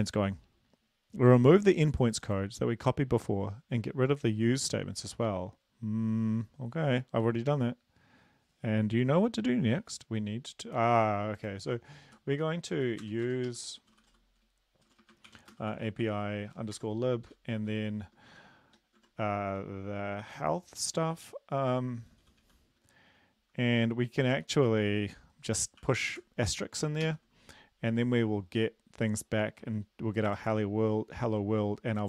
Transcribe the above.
going. We'll remove the endpoints codes that we copied before and get rid of the use statements as well. Okay, I've already done that. And do you know what to do next? We need to, okay, so we're going to use API underscore lib, and then the health stuff. And we can actually just push asterisks in there, and then we will get things back, and we'll get our hello world and our